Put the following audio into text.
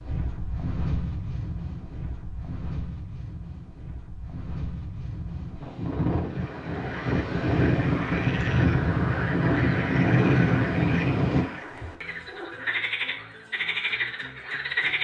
(no speech)